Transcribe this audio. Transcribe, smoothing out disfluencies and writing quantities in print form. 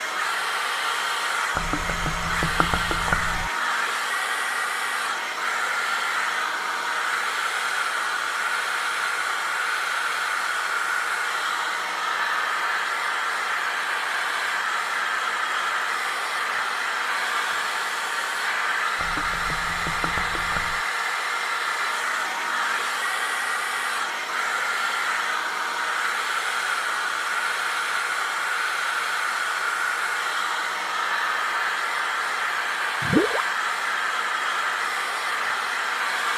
(no speech)